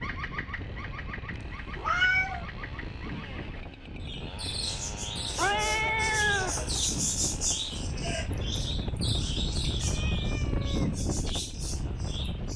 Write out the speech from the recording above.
(no speech)